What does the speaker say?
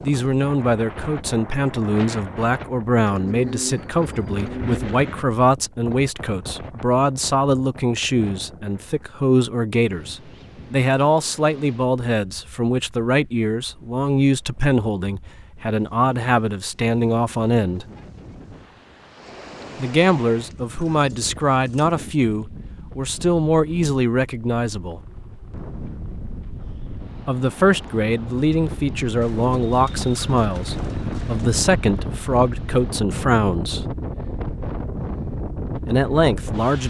These were known by their coats and pantaloons of black or brown, made to sit comfortably, with white cravats and waistcoats, broad, solid-looking shoes, and thick hose or gaiters. They had all slightly bald heads, from which the right ears, long used to pen-holding, had an odd habit of standing off on end. The gamblers, of whom I descried not a few, were still more easily recognizable. Of the first grade, the leading features are long locks and smiles. Of the second, frogged coats and frowns. And at length, large